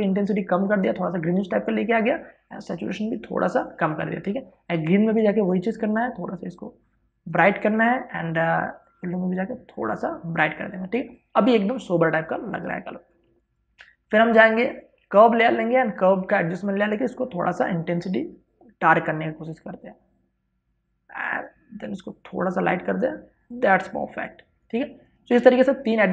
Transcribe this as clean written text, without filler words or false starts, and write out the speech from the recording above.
Intensity कम कर दिया, थोड़ा सा ग्रीनिश टाइप का लेके आ गया, सैचुरेशन भी थोड़ा सा कम कर दिया, ठीक है। ग्रीन में भी जाके वही चीज़ करना है, थोड़ा सा इसको ब्राइट करना है, एंड येलो में भी जाके थोड़ा सा ब्राइट कर देंगे, ठीक। अभी एकदम सोबर टाइप का लग रहा है कलर। फिर हम जाएंगे कर्व लेयर लेंगे एंड कर्व का एडजस्टमेंट लेयर लेके इसको थोड़ा सा इंटेंसिटी डार्क करने की कोशिश करते हैं, एंड देन इसको थोड़ा सा लाइट कर दें, दैट्स परफेक्ट, ठीक है। तो इस तरीके से 3